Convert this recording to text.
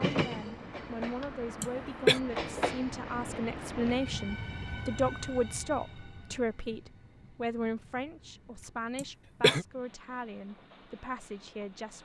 then, when one of those woebegone looks seemed to ask an explanation, the doctor would stop to repeat, whether in French or Spanish, Basque or Italian, the passage he had just